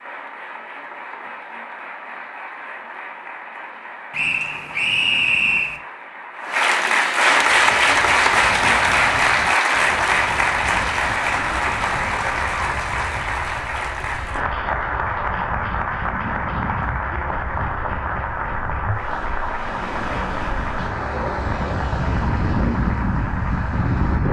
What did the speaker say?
(no speech)